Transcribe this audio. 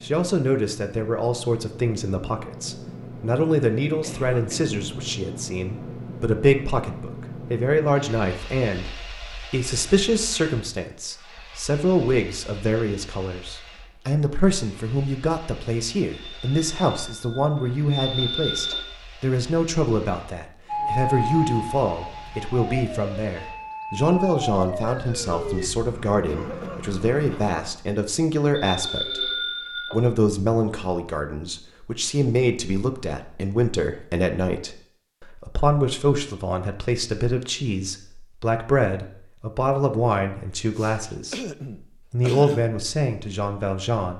She also noticed that there were all sorts of things in the pockets. Not only the needles, thread, and scissors which she had seen, but a big pocketbook, a very large knife, and a suspicious circumstance, several wigs of various colors. I am the person for whom you got the place here, and this house is the one where you had me placed. There is no trouble about that. If ever you do fall, it will be from there. Jean Valjean found himself in a sort of garden, which was very vast and of singular aspect. One of those melancholy gardens which seem made to be looked at in winter and at night, upon which Fauchelevent had placed a bit of cheese, black bread, a bottle of wine, and 2 glasses. And the old man was saying to Jean Valjean,